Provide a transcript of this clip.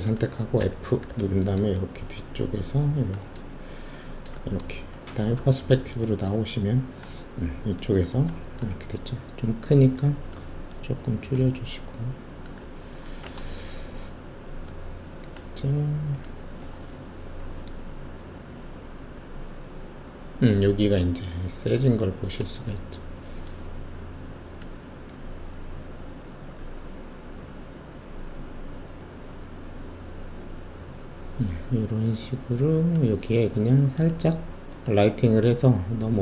선택하고 F 누른 다음에 이렇게 뒤쪽에서 이렇게 그 다음에 퍼스펙티브로 나오시면 이쪽에서 이렇게 됐죠. 좀 크니까 조금 줄여주시고, 여기가 이제 세진 걸 보실 수가 있죠. 이런 식으로 여기에 그냥 살짝 라이팅을 해서 너무